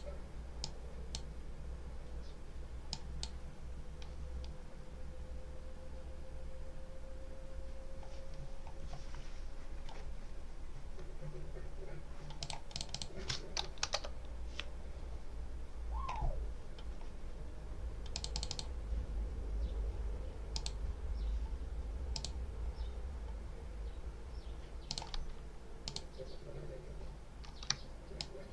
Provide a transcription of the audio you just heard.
(no speech)